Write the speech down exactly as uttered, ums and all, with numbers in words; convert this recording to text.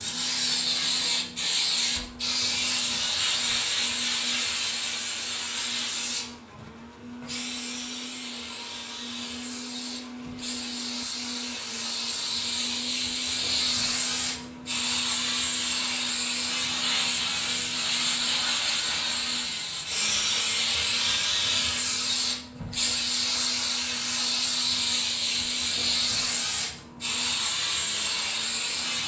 (no speech)